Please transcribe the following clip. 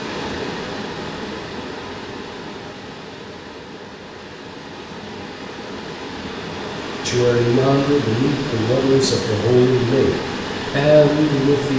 Join Nanda beneath the waters of the Holy Lake, and with the